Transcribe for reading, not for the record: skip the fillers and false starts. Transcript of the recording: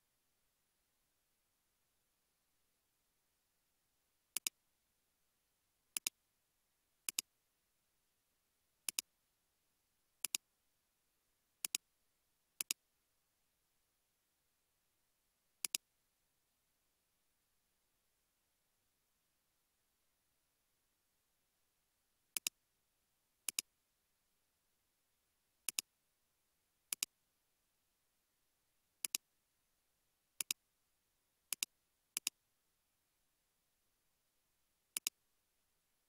(no speech)